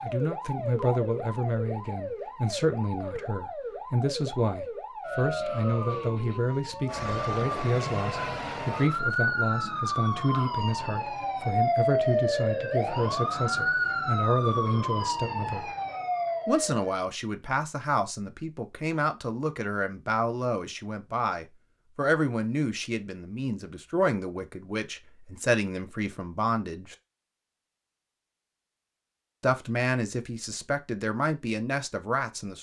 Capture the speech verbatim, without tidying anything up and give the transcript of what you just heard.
I do not think my brother will ever marry again, and certainly not her. And this is why. First, I know that though he rarely speaks about the wife he has lost, the grief of that loss has gone too deep in his heart for him ever to decide to give her a successor, and our little angel a stepmother. Once in a while she would pass the house, and the people came out to look at her and bow low as she went by, for everyone knew she had been the means of destroying the wicked witch and setting them free from bondage. Stuffed man as if he suspected there might be a nest of rats in the